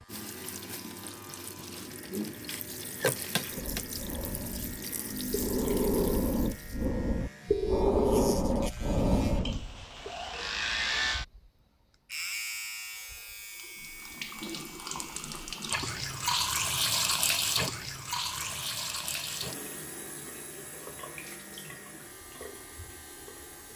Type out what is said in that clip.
(no speech)